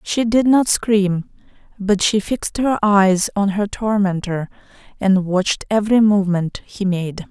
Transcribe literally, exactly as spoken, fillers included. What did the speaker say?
She did not scream, but she fixed her eyes on her tormentor and watched every movement he made.